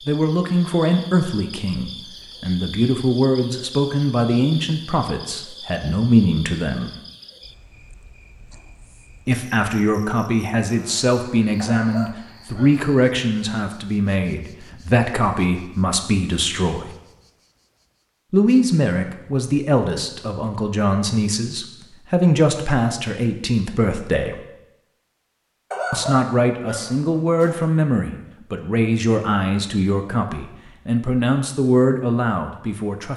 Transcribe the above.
They were looking for an earthly king, and the beautiful words spoken by the ancient prophets had no meaning to them. If after your copy has itself been examined, 3 corrections have to be made, that copy must be destroyed. Louise Merrick was the eldest of Uncle John's nieces, having just passed her 18th birthday. You must not write a single word from memory, but raise your eyes to your copy and pronounce the word aloud before trusting